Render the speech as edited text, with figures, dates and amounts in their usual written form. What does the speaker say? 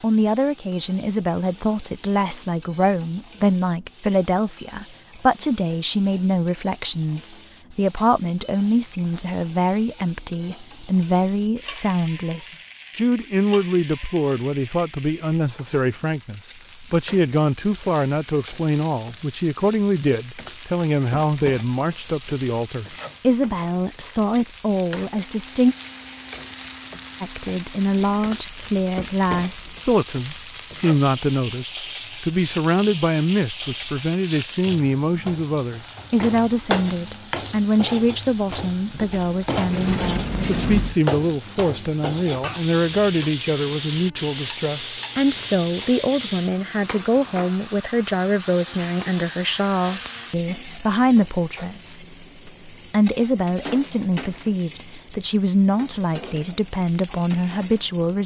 On the other occasion, Isabel had thought it less like Rome than like Philadelphia, but today she made no reflections. The apartment only seemed to her very empty and very soundless. Jude inwardly deplored what he thought to be unnecessary frankness, but she had gone too far not to explain all, which he accordingly did, telling him how they had marched up to the altar. Isabel saw it all as distinct in a large, clear glass. Phillotson seemed not to notice, to be surrounded by a mist which prevented his seeing the emotions of others. Isabel descended, and when she reached the bottom, the girl was standing there. The speech seemed a little forced and unreal, and they regarded each other with a mutual distrust. And so the old woman had to go home with her jar of rosemary under her shawl. Behind the portraits, and Isabel instantly perceived that she was not likely to depend upon her habitual